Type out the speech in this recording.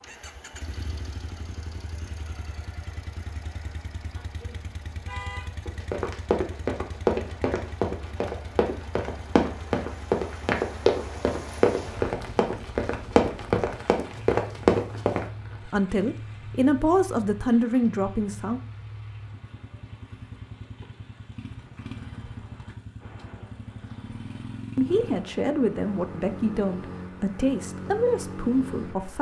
Until, in a pause of the thundering dropping sound, he had shared with them what Becky termed a taste, a mere spoonful of